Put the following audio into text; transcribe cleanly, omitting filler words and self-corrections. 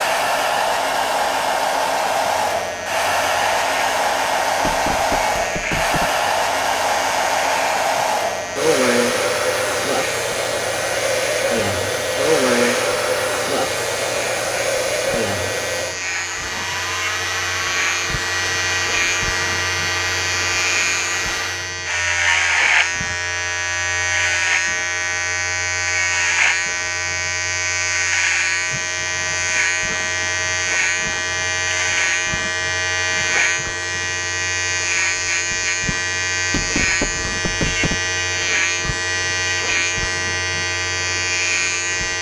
(no speech)